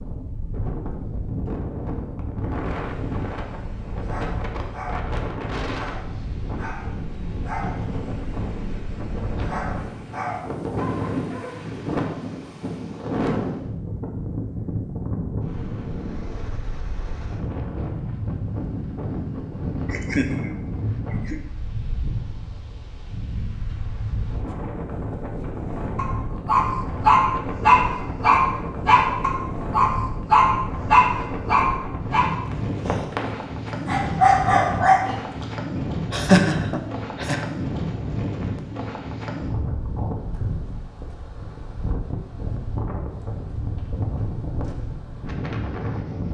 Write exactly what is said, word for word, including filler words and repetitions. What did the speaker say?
(no speech)